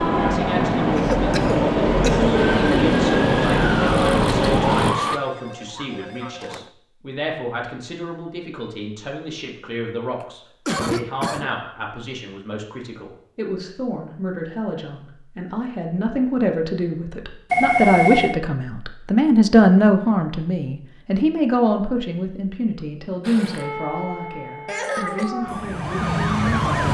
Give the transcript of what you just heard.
swell from to seaward reached us. We therefore had considerable difficulty in towing the ship clear of the rocks. Within half an hour, our position was most critical. It was Thorn murdered Hallijohn, and I had nothing whatever to do with it. Not that I wish it to come out. The man has done no harm to me, and he may go on poaching with impunity till doomsday for all I care. The reason for